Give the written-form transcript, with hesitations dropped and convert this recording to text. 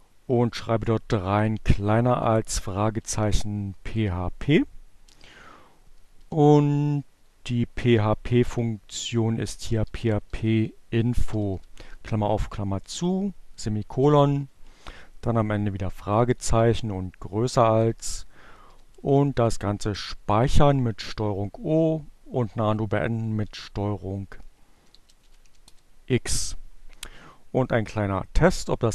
und schreibe dort rein kleiner als Fragezeichen PHP. Und die PHP-Funktion ist hier PHP-Info, Klammer auf, Klammer zu, Semikolon, dann am Ende wieder Fragezeichen und größer als und das Ganze speichern mit STRG O und Nano beenden mit STRG X. Und ein kleiner Test, ob das